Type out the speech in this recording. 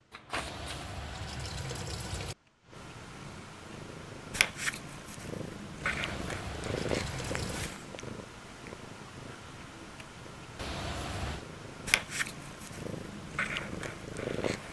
(no speech)